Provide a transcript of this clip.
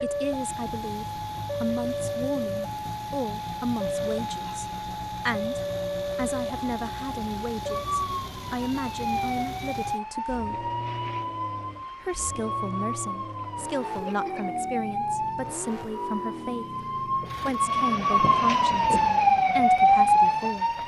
It is, I believe, a month's warning, or a month's wages. And, as I have never had any wages, I imagine I am at liberty to go. Her skillful nursing, skillful not from experience, but simply from her faith, whence came both conscience and capacity for